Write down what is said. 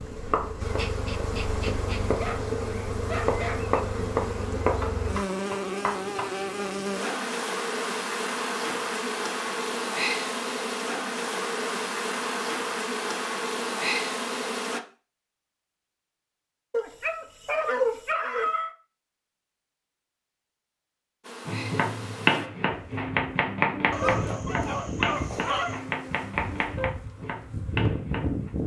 (no speech)